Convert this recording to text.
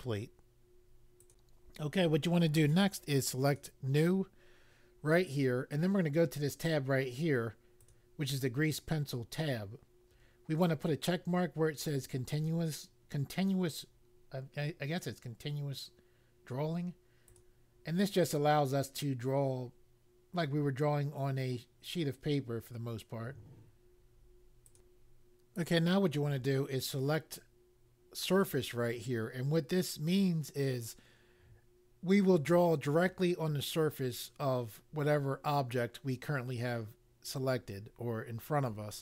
plate. Okay, what you want to do next is select New right here, and then we're going to go to this tab right here, which is the Grease Pencil tab. We want to put a check mark where it says continuous, I guess it's continuous drawing. And this just allows us to draw like we were drawing on a sheet of paper for the most part. Okay, now what you want to do is select Surface right here. And what this means is we will draw directly on the surface of whatever object we currently have selected or in front of us.